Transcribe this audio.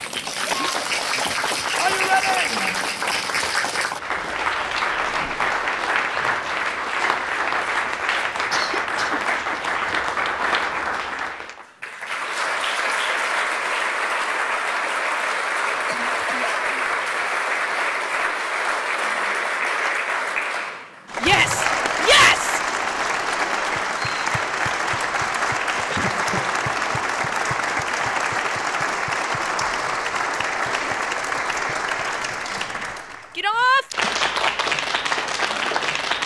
Are you ready? Get off!